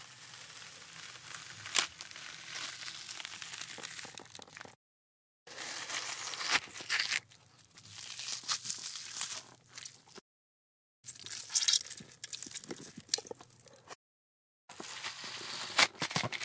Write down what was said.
(no speech)